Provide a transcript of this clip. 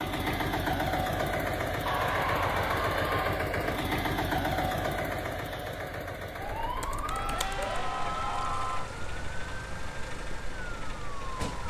(no speech)